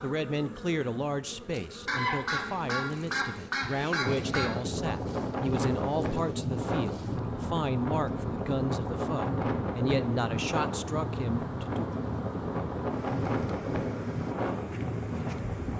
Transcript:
The red men cleared a large space and built a fire in the midst of it, round which they all sat. He was in all parts of the field, a fine mark for the guns of the foe, and yet not a shot struck him to do it.